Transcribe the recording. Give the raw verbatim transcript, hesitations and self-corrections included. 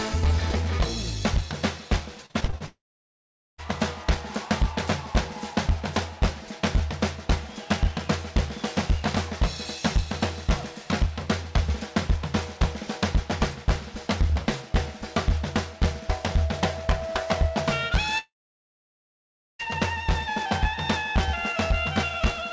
(no speech)